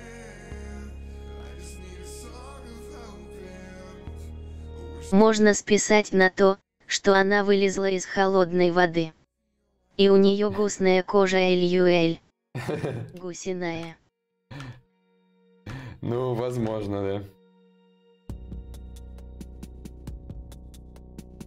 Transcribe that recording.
Можно списать на то, что она вылезла из холодной воды. И у нее гусная кожа Эльюэль. Гусиная. Ну, возможно, да.